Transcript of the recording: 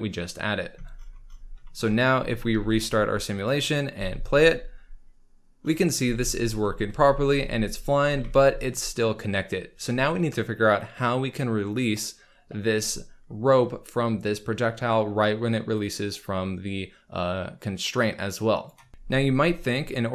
we just added. So now if we restart our simulation and play it, we can see this is working properly and it's flying, but it's still connected. So now we need to figure out how we can release this rope from this projectile right when it releases from the constraint as well. Now you might think in